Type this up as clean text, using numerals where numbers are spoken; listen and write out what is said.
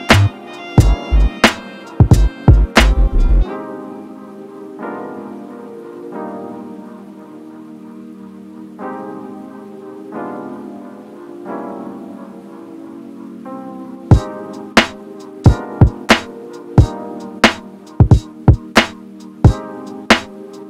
(no speech)